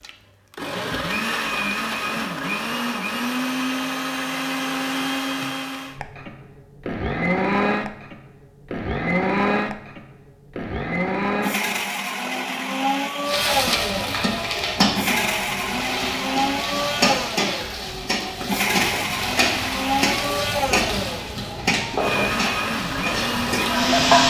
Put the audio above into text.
(no speech)